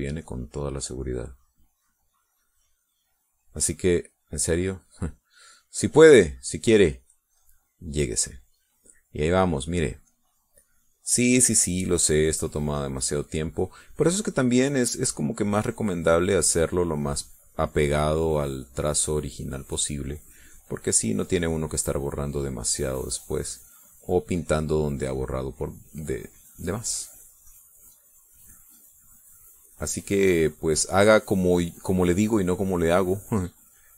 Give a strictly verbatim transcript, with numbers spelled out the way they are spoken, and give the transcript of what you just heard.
viene con toda la seguridad. Así que, en serio, si puede, si quiere, lléguese. Y ahí vamos, mire. Sí, sí, sí, lo sé, esto toma demasiado tiempo. Por eso es que también es, es como que más recomendable hacerlo lo más apegado al trazo original posible. Porque así no tiene uno que estar borrando demasiado después. O pintando donde ha borrado por de, de más. Así que, pues, haga como, como le digo y no como le hago.